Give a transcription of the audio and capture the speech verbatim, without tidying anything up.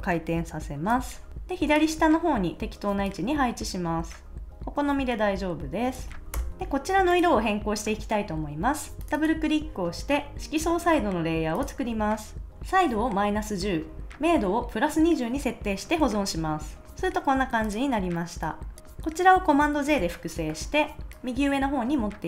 回転させます。で、左下の方に適当な位置に配置します。お好みで大丈夫です。で、こちらの色を変更していきたいと思います。ダブルクリックをして色相サイドのレイヤーを作ります。サイドをマイナスじゅう、明度をプラスにじゅうに設定して保存します。するとこんな感じになりました。こちらをコマンド ジェイ で複製して右上の方に持って